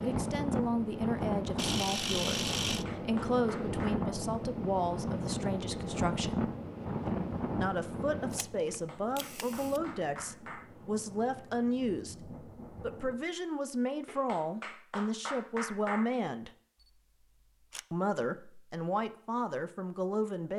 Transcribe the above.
It extends along the inner edge of a small fjord, enclosed between basaltic walls of the strangest construction. Not a foot of space above or below decks was left unused, but provision was made for all, and the ship was well manned. Mother and white father from Golovin Bay